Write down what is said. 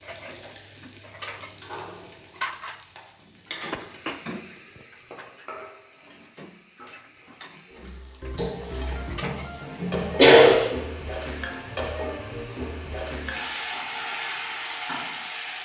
(no speech)